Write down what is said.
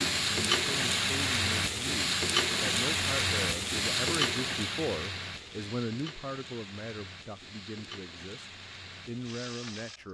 that no part thereof will ever exist before is when a new particle of matter doth begin to exist, in rerum natura.